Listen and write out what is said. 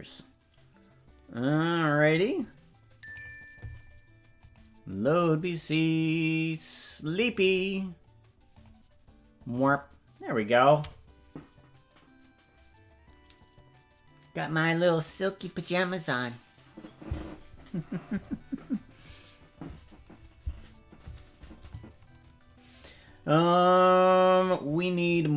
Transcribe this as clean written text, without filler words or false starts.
Alrighty. Load BC. Sleepy. Warp. There we go. Got my little silky pajamas on. We need